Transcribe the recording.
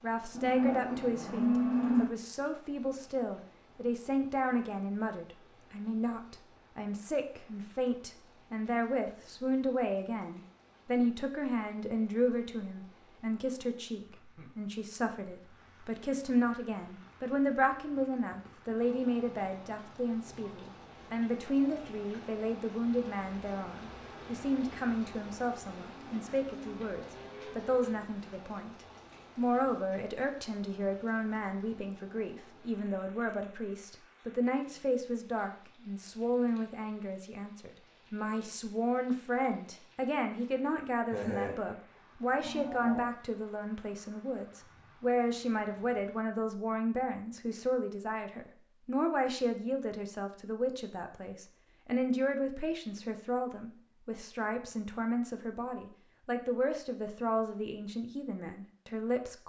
Ralph staggered up to his feet, but was so feeble still that he sank down again and muttered, "I may not, I am sick and faint," and therewith swooned away again. Then he took her hand and drew her to him, and kissed her cheek, and she suffered it, but kissed him not again. But when the bracken was enough, the lady made a bed deftly and speedily, and between the three they laid the wounded man thereon, who seemed coming to himself somewhat, and spake a few words, but those nothing to the point. Moreover it irked him to hear a grown man weeping for grief, even though it were but a priest. But the knight's face was dark and swollen with anger as he answered, "My sworn friend!" Again he could not gather from that book why she had gone back to the lone place in the woods, whereas she might have wedded one of those warring barons who sorely desired her; nor why she had yielded herself to the witch of that place, and endured with patience her thraldom, with stripes and torments of her body, like the worst of the thralls of the ancient heathen men. Her lips